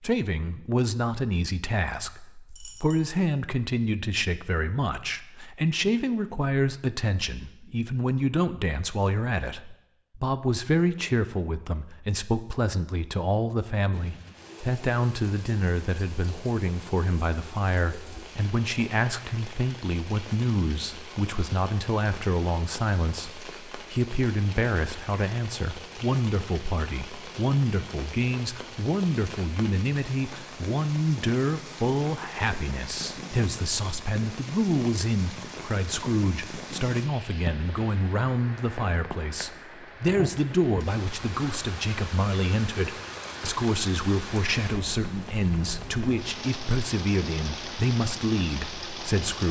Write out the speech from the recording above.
Shaving was not an easy task, for his hand continued to shake very much, and shaving requires attention even when you don't dance while you're at it. Bob was very cheerful with them and spoke pleasantly to all the family, sat down to the dinner that had been hoarding for him by the fire, and when she asked him faintly what news, which was not until after a long silence, he appeared embarrassed how to answer. Wonderful party, wonderful games, wonderful unanimity, wonderful happiness. "There's the saucepan that the gruel was in," cried Scrooge, starting off again and going round the fireplace. "There's the door by which the ghost of Jacob Marley entered. His courses will foreshadow certain ends, to which, if persevered in, they must lead," said Scrooge.